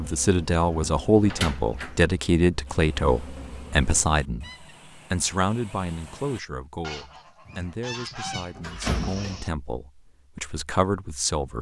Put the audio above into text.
The citadel was a holy temple dedicated to Cleito and Poseidon, and surrounded by an enclosure of gold. And there was Poseidon's own temple, which was covered with silver.